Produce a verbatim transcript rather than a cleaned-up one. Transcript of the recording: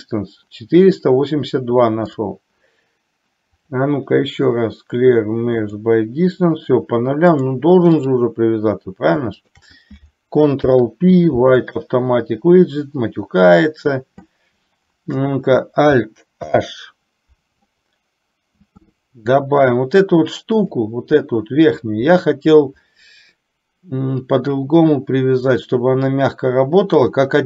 четыреста восемьдесят два нашел. А ну-ка еще раз. Clear Mesh by Distance. Все, по нолям. Ну, должен же уже привязаться, правильно? Control-P, White Automatic Widget, матюкается. Ну-ка, Alt-H. Добавим вот эту вот штуку, вот эту вот верхнюю. Я хотел по-другому привязать, чтобы она мягко работала, как